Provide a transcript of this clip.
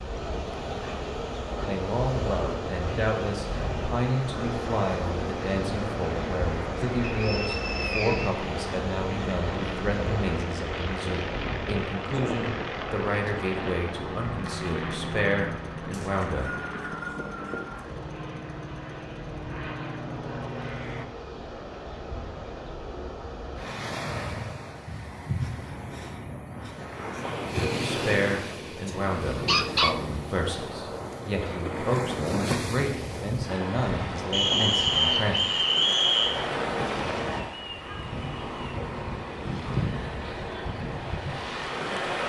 A long route, and doubtless pining to be flying over the dancing floor where Clicky Wheels, 4 couples had now begun to thread the mazes of the Missouri. In conclusion, the rider gave way to unconcealed despair and wound up. With the following verses. Yet he approached them with great defense, and none of his late incident granted.